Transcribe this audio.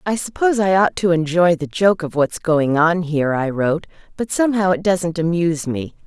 "I suppose I ought to enjoy the joke of what's going on here," I wrote, "but somehow it doesn't amuse me.